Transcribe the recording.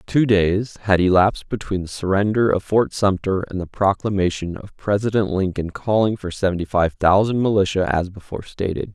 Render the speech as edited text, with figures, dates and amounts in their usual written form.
2 days had elapsed between the surrender of Fort Sumter and the proclamation of President Lincoln calling for 75,000 militia as before stated.